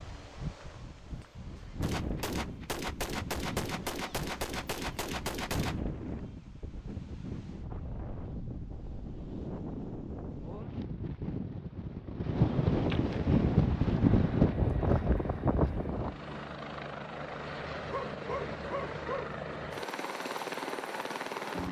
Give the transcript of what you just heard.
(no speech)